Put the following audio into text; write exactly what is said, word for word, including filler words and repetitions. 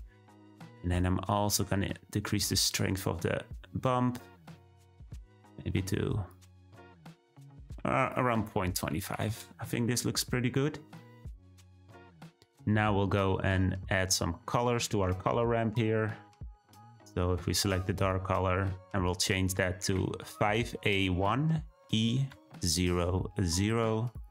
And then I'm also gonna decrease the strength of the bump, maybe to uh, around zero point two five. I think this looks pretty good. Now we'll go and add some colors to our color ramp here. So if we select the dark color, and we'll change that to five A one E zero zero